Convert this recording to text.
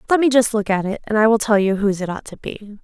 Let me just look at it, and I will tell you whose it ought to be.